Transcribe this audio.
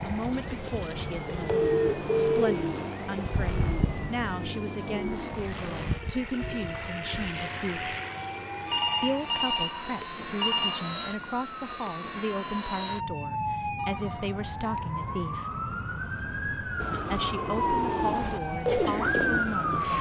A moment before she had been alone, splendid, unafraid. Now she was again the schoolgirl, too confused and ashamed to speak. The old couple crept through the kitchen and across the hall to the open parlor door, as if they were stalking a thief. As she opened the hall door and paused for a moment